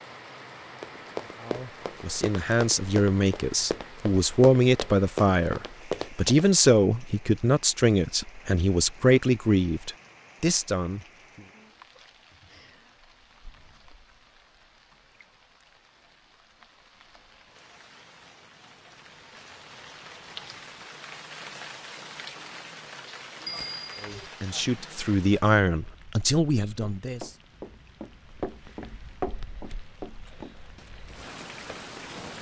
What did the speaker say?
was in the hands of Eurymachus, who was warming it by the fire. But even so, he could not string it, and he was greatly grieved. This done, and shoot through the iron. Until we have done this,